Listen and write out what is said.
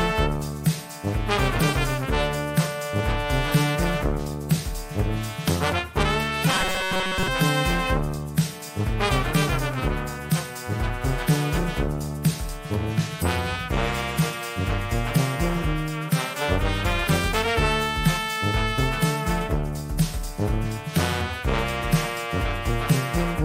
(no speech)